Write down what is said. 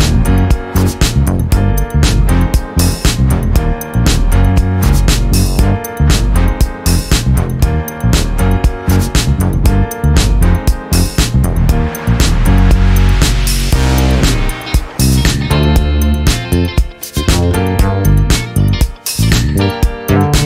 (no speech)